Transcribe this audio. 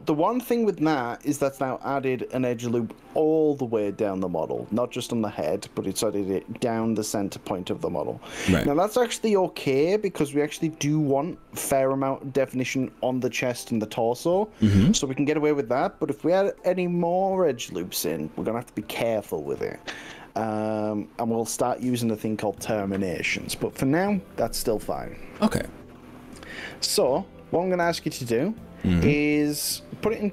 The one thing with that is that's now added an edge loop all the way down the model, not just on the head, but it's added it down the center point of the model. Right. Now that's actually okay because we actually do want a fair amount of definition on the chest and the torso, so we can get away with that. But if we add any more edge loops in, we're gonna have to be careful with it. And we'll start using a thing called terminations. But for now, that's still fine. Okay. So what I'm gonna ask you to do is put it in